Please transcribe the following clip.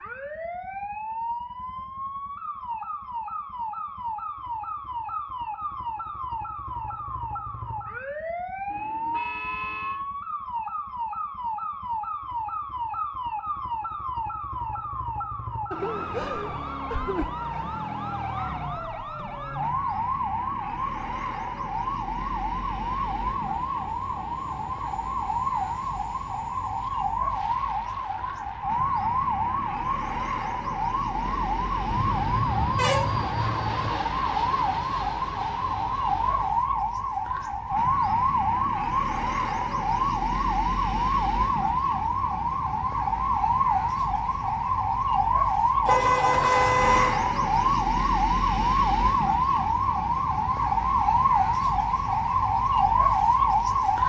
(no speech)